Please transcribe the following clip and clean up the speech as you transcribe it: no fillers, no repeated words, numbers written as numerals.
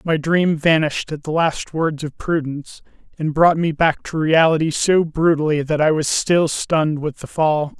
My dream vanished at the last words of Prudence, and brought me back to reality so brutally that I was still stunned with the fall.